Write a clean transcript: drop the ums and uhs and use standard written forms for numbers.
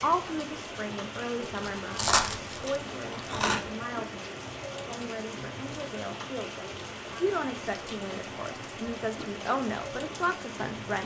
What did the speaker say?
All through the spring and early summer months, boys learn climbing in miles of heat, getting ready for Intervale field day. You don't expect to win, of course, and he says to me, "Oh, no, but it's lots of fun, friend.